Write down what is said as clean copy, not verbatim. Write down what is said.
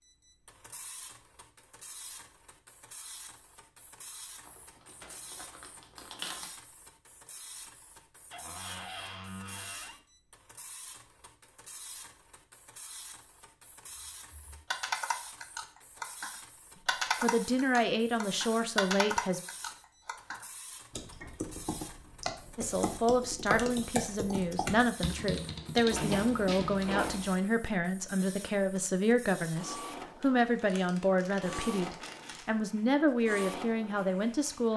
For the dinner I ate on the shore so late has full of startling pieces of news, none of them true. There was the young girl going out to join her parents under the care of a severe governess, whom everybody on board rather pitied, and was never weary of hearing how they went to school